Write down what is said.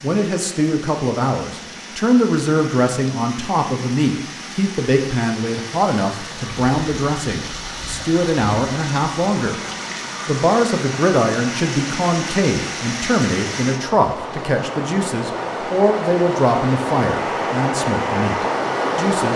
When it has stewed a couple of hours, turn the reserve dressing on top of the meat. Keep the bake pan lid hot enough to brown the dressing. Stew it an hour and a half longer. The bars of the gridiron should be concave and terminate in a trough to catch the juices, or they will drop in the fire and smoke the meat. Juices